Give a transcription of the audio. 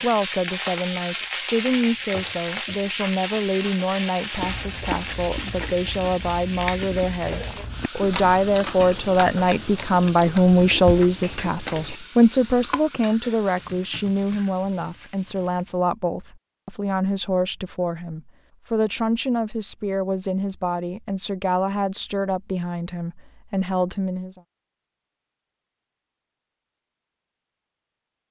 "Well," said the 7 knights, "sitting ye say so, there shall never lady nor knight pass this castle but they shall abide maugre their heads, or die therefore till that night be come by whom we shall lose this castle." When Sir Percivale came to the recluse she knew him well enough, and Sir Launcelot both, softly on his horse tofore him. For the truncheon of his spear was in his body, and Sir Galahad stirred up behind him, and held him in his arms.